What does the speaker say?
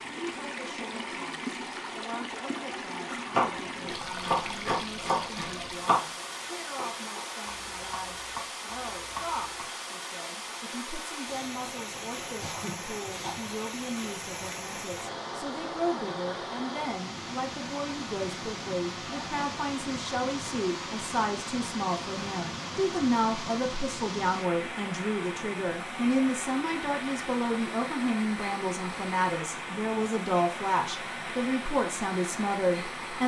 Mussels or fish in the pool, you will be amused at their antics. So they grow bigger, and then, like the boy who grows quickly, the crab finds his shelly suit a size too small for him. Threw the mouth of the pistol downward and drew the trigger. And in the semi-darkness below the overhanging brambles and clematis, there was a dull flash. The report sounded smothered.